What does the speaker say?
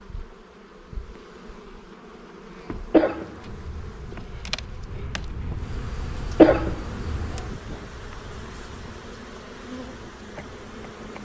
(no speech)